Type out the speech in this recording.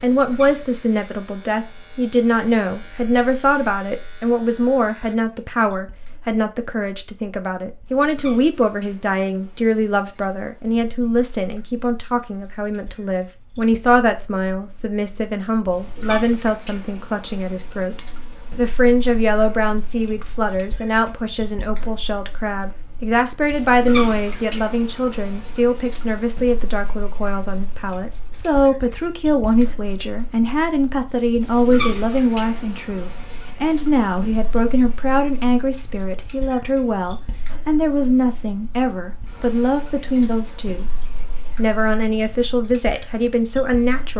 And what was this inevitable death? He did not know, had never thought about it, and what was more, had not the power, had not the courage to think about it. He wanted to weep over his dying, dearly loved brother, and he had to listen and keep on talking of how he meant to live. When he saw that smile, submissive and humble, Levin felt something clutching at his throat. The fringe of yellow-brown seaweed flutters, and out pushes an opal-shelled crab. Exasperated by the noise, yet loving children, Steele picked nervously at the dark little coils on his palette. So Petruchio won his wager, and had in Catherine always a loving wife and true. And now he had broken her proud and angry spirit, he loved her well, and there was nothing, ever, but love between those two. Never on any official visit had he been so unnatural